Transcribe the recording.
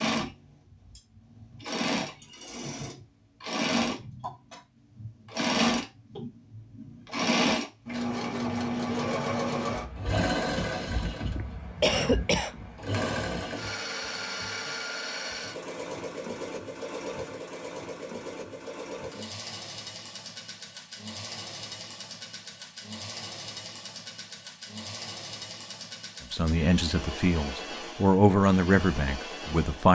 On the edges of the field, or over on the riverbank with a fire.